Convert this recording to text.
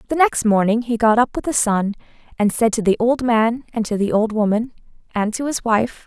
The next morning he got up with the sun, and said to the old man and to the old woman, and to his wife,